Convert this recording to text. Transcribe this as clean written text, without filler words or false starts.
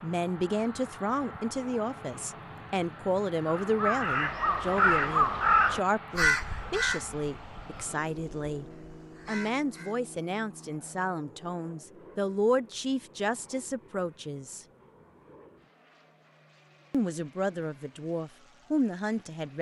Men began to throng into the office and call at him over the railing, jovially, sharply, viciously, excitedly. A man's voice announced in solemn tones, "The Lord Chief Justice approaches." He was a brother of the dwarf, whom the hunter had